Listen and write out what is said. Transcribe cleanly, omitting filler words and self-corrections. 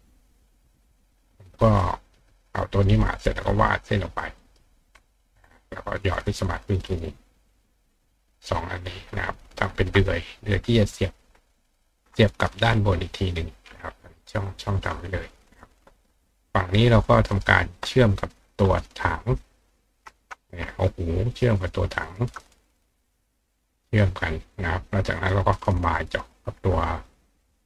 ก็เอาตัวนี้มาเสร็จแล้วก็วาดเส้นออกไปแล้วก็หยอดด้วยสมาร์ทพินทู2อันนี้นะครับทำเป็นเดือยที่จะเสียบกับด้านบนอีกทีหนึ่งนะครับช่องทำไปเลยฝั่งนี้เราก็ทำการเชื่อมกับตัวถังเอาหูเชื่อมกับตัวถังเชื่อมกันนะครับแล้วจากนั้นเราก็คอมไบน์เจาะกับตัว